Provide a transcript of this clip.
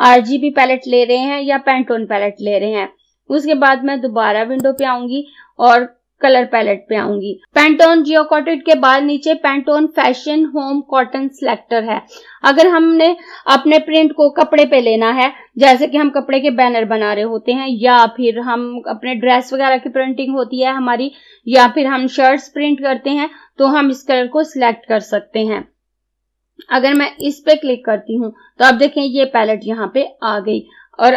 RGB palette ले रहे हैं या पैंटोन पैलेट ले रहे हैं। उसके बाद मैं दोबारा विंडो पे आऊंगी और कलर पैलेट पे आऊंगी। पैंटोन जियो कॉटेड के बाद नीचे Pantone fashion home cotton selector है। अगर हमने अपने प्रिंट को कपड़े पे लेना है, जैसे कि हम कपड़े के बैनर बना रहे होते हैं, या फिर हम अपने ड्रेस वगैरह की प्रिंटिंग होती है हमारी, या फिर हम शर्ट्स प्रिंट करते हैं, तो हम इस कलर को सिलेक्ट कर सकते हैं। अगर मैं इस पे क्लिक करती हूँ तो आप देखें ये पैलेट यहाँ पे आ गई। और